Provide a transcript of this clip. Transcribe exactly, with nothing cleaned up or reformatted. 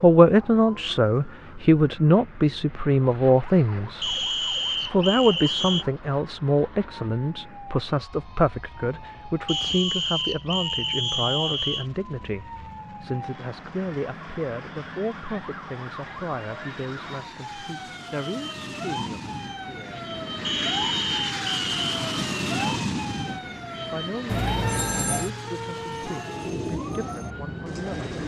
For were it not so, he would not be supreme of all things. For there would be something else more excellent, possessed of perfect good, which would seem to have the advantage in priority and dignity, since it has clearly appeared that all perfect things are prior to those less complete. There is truly by no means, the which has been proved to be different one from the other.